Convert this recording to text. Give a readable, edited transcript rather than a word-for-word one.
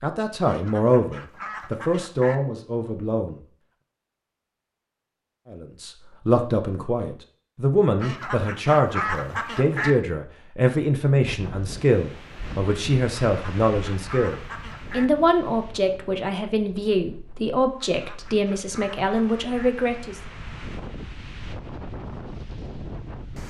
At that time, moreover, the first storm was overblown. Silence, locked up and quiet. The woman that had charge of her gave Deirdre every information and skill of which she herself had knowledge and skill. In the one object which I have in view, the object, dear Mrs. MacAllan, which I regret to